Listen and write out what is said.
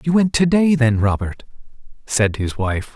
"You went today then, Robert," said his wife.